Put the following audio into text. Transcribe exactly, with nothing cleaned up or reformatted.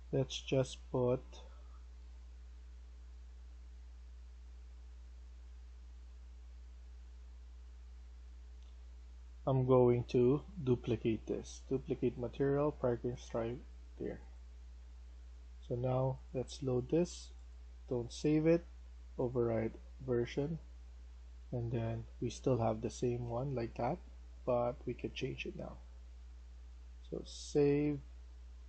let's just put I'm going to duplicate this. Duplicate material, parking stripe there. So now let's load this. Don't save it. Override version. And then we still have the same one like that, but we can change it now. So save.